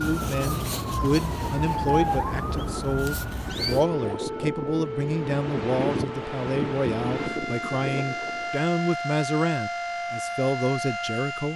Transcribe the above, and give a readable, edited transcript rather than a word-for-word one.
resolute men, good, unemployed but active souls, brawlers capable of bringing down the walls of the Palais Royal by crying, "Down with Mazarin," as fell those at Jericho